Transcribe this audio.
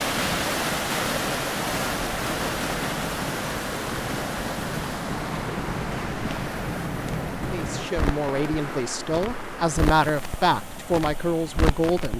Shone more radiantly still. As a matter of fact, for my curls were golden.